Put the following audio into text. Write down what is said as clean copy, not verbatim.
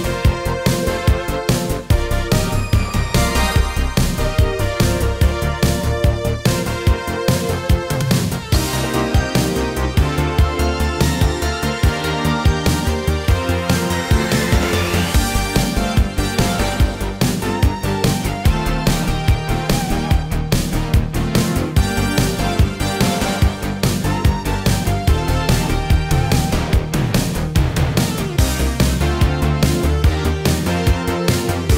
(no speech)